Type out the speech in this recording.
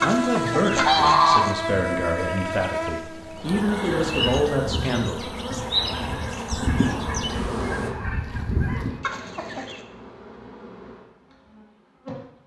I'm glad Bert, said Miss Berengaria emphatically, even at the risk of all that scandal.